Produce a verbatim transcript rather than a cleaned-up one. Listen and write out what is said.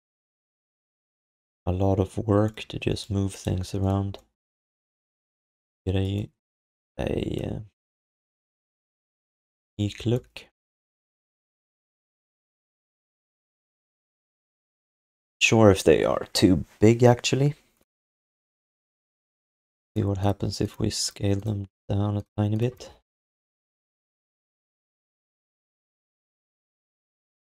a lot of work to just move things around. Get a a uh, peak look. Sure if they are too big actually. See what happens if we scale them down a tiny bit.